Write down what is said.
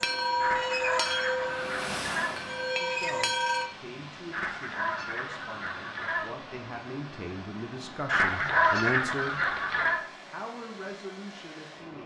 They have maintained in the discussion and answer our resolution opinion.